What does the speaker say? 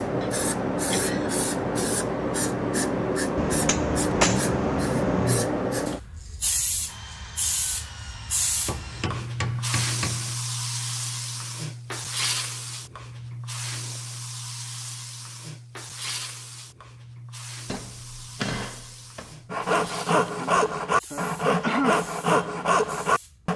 (no speech)